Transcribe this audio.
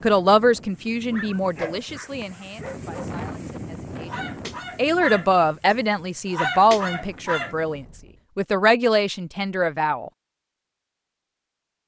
Could a lover's confusion be more deliciously enhanced by silence and hesitation? Eilert above evidently sees a ballroom picture of brilliancy, with the regulation tender avowal.